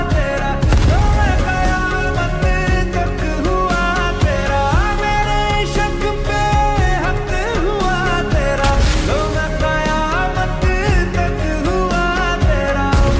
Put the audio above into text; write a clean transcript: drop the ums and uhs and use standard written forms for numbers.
(no speech)